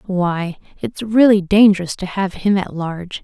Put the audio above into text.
Why, it's really dangerous to have him at large.